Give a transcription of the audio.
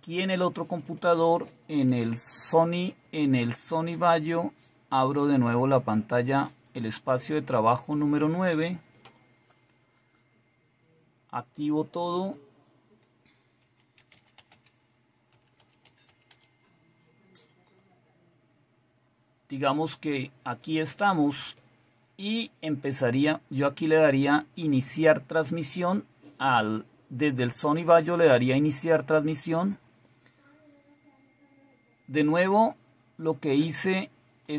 Aquí en el otro computador, en el Sony Vaio, abro de nuevo la pantalla, el espacio de trabajo número 9, activo todo, digamos que aquí estamos y empezaría, yo aquí le daría iniciar transmisión, desde el Sony Vaio le daría iniciar transmisión. De nuevo lo que hice